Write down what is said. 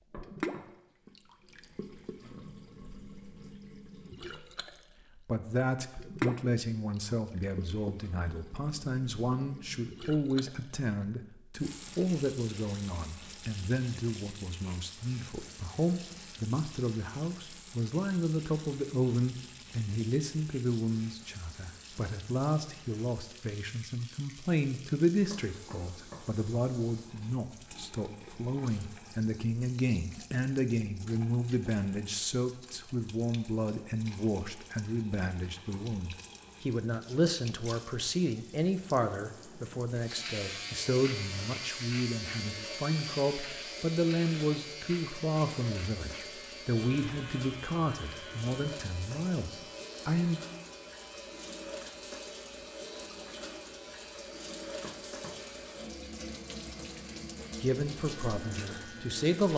But that not letting oneself be absorbed in idle pastimes, one should always attend to all that was going on, and then do what was most needful. Pahom, the master of the house, was lying on the top of the oven, and he listened to the woman's chatter. But at last he lost patience and complained to the district court. But the blood would not stop flowing, and the king again and again removed the bandage soaked with warm blood and washed and rebandaged the wound. He would not listen to our proceeding any farther before the next day. He sowed much wheat and had a fine crop, but the land was too far from the village. The wheat had to be carted more than 10 miles. Given for provender to save the